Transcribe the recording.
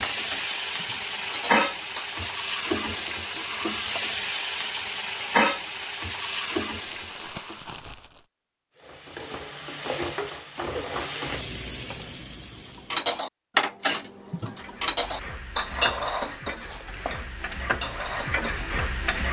(no speech)